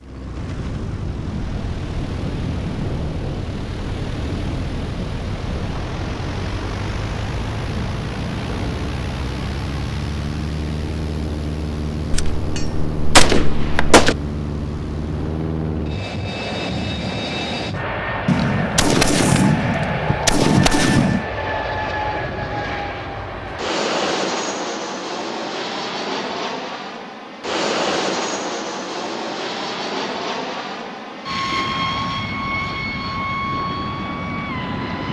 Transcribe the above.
(no speech)